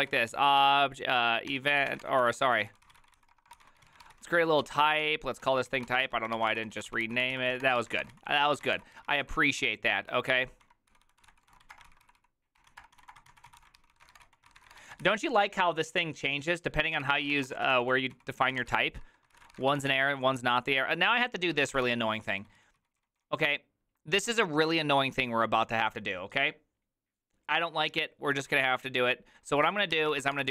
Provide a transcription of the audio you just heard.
like this. Event, or sorry. Let's create a little type. Let's call this thing type. I don't know why I didn't just rename it. That was good. That was good. I appreciate that, okay? Don't you like how this thing changes depending on how you use where you define your type? One's an error, one's not the error. Now I have to do this really annoying thing. Okay, this is a really annoying thing we're about to have to do, okay? I don't like it. We're just going to have to do it. So what I'm going to do is I'm going to do